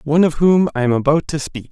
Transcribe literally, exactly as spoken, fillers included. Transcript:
one of whom I am about to speak.